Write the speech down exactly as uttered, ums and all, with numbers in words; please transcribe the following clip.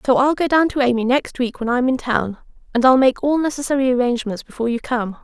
So I'll go down to Amy next week when I'm in town, and I'll make all necessary arrangements before you come.